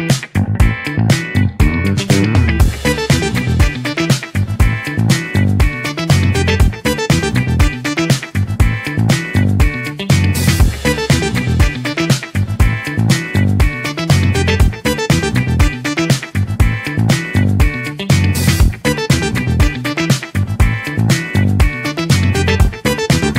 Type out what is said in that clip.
(no speech)